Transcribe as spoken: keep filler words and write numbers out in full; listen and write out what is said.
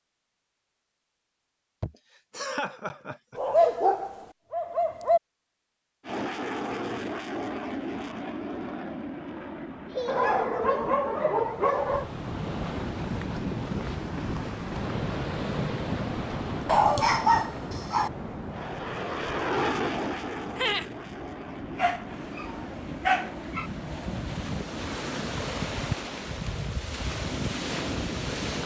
(no speech)